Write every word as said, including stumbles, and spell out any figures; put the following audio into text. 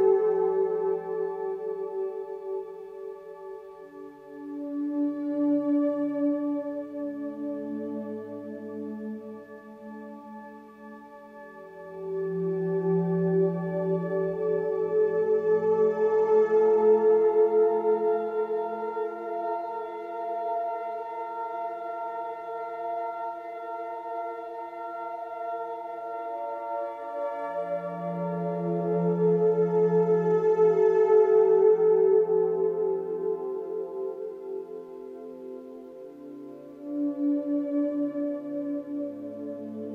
(no speech)